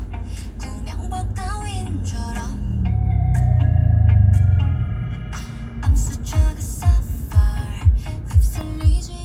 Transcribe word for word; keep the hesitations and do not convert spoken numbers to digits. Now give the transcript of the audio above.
(no speech)